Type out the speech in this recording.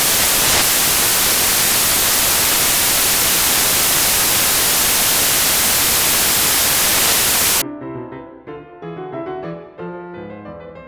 (no speech)